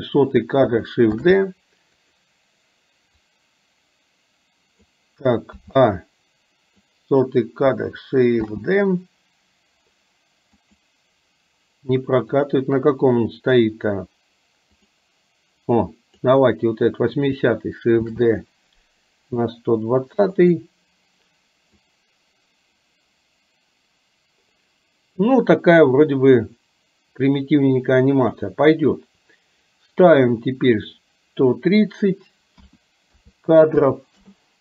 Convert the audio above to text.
Сотый кадр Shift-D. Так, сотый кадр Shift-D. Не прокатывает. На каком он стоит-то? Давайте вот этот 80-й Shift-D на 120-й. Ну, такая вроде бы примитивненькая анимация. Пойдет. Ставим теперь 130 кадров.